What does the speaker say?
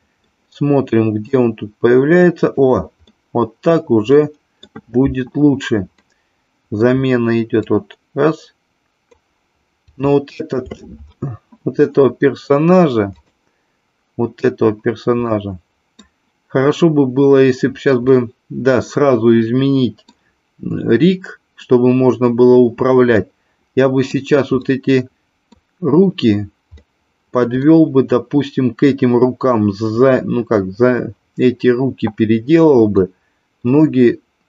Смотрим, где он тут появляется. О, вот так уже будет лучше. Замена идет вот раз. Но вот этого персонажа хорошо бы было, если бы сейчас бы, да, сразу изменить риг, чтобы можно было управлять. Я бы сейчас вот эти руки подвел бы, допустим, к этим рукам, за эти руки переделал бы, ноги